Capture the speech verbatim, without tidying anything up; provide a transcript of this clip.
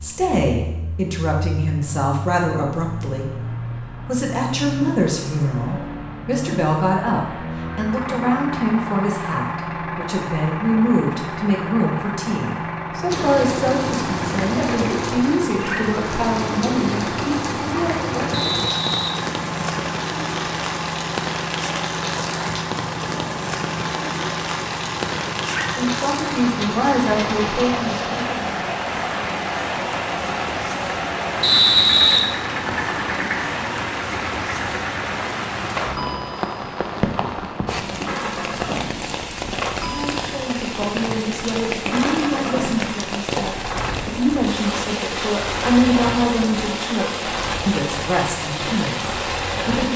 "Stay," interrupting himself rather abruptly, "was it at your mother's funeral?" Mr. Bell got up, and looked around him for his hat, which had been removed to make room for tea. "So far as self is concerned, I think it would be easier to devote time and money and peace to the other." When Socrates were wise, as we are told in the Phaedrus. Bother you in this way, but you need not listen to what he said. If you mention the subject, or I mean about my going to the church, he gets dressed and penance. But if you